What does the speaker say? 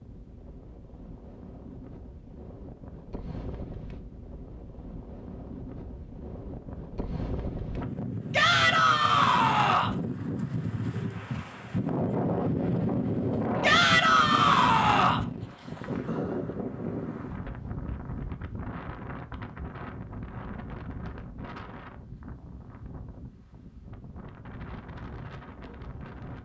Get off! Get off!